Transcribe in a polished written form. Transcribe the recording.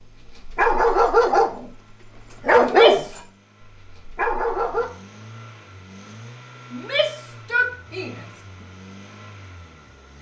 Miss! Mr. Penis!